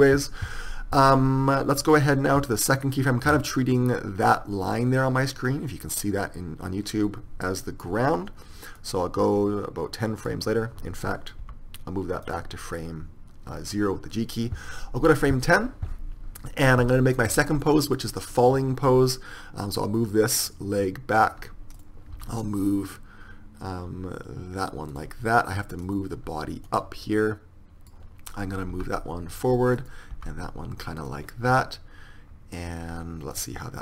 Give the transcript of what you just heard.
Let's go ahead now to the second keyframe. I'm kind of treating that line there on my screen, if you can see that on YouTube, as the ground. So I'll go about 10 frames later. In fact, I'll move that back to frame 0 with the G key. I'll go to frame 10, and I'm going to make my second pose, which is the falling pose. So I'll move this leg back. I'll move that one like that. I have to move the body up here. I'm going to move that one forward and that one kind of like that. And let's see how